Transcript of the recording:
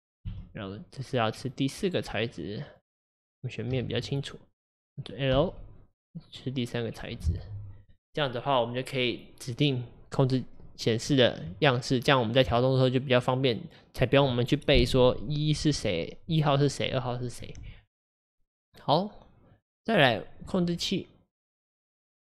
然后这是要吃第4个材质，我选面比较清楚。L 是第3个材质，这样的话我们就可以指定控制显示的样式，这样我们在调动的时候就比较方便，才不用我们去背说1是谁，1号是谁，2号是谁。好，再来控制器，